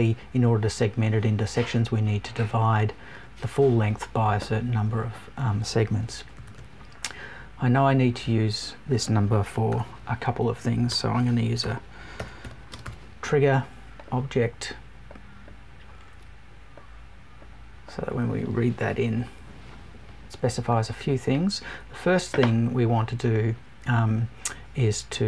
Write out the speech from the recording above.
In order to segment it into sections, we need to divide the full length by a certain number of segments. I know I need to use this number for a couple of things, so I'm going to use a trigger object so that when we read that in, it specifies a few things. The first thing we want to do is to